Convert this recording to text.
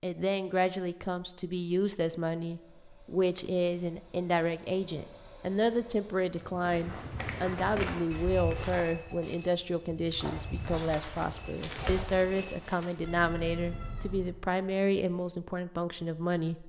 it then gradually comes to be used as money, which is an indirect agent. Another temporary decline undoubtedly will occur when industrial conditions become less prosperous. This serves a common denominator to be the primary and most important function of money.